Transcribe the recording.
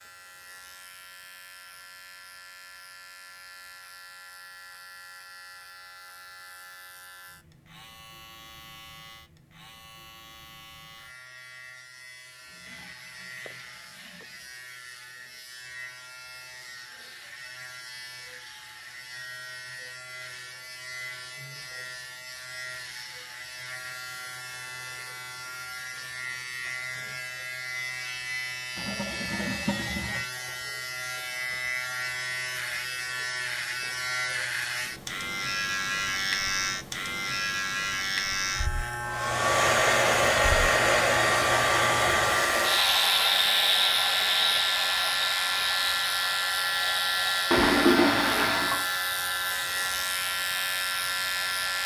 (no speech)